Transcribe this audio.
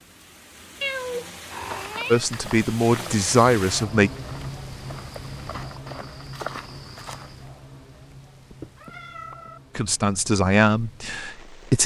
person to be the more desirous of making. Circumstanced as I am,